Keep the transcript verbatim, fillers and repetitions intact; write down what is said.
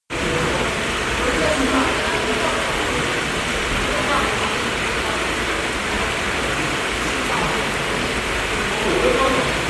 (no speech)